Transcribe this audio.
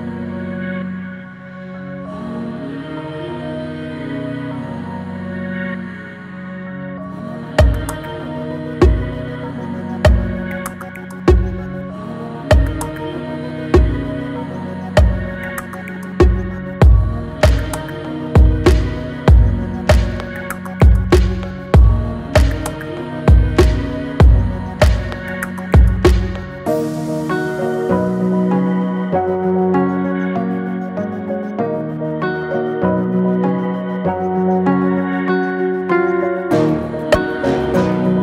(no speech)